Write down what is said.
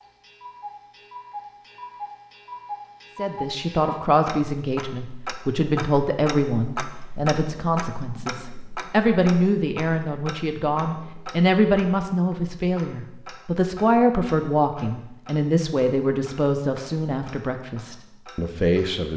Said this, she thought of Crosby's engagement, which had been told to everyone, and of its consequences. Everybody knew the errand on which he had gone, and everybody must know of his failure. But the squire preferred walking, and in this way they were disposed of soon after breakfast. The face of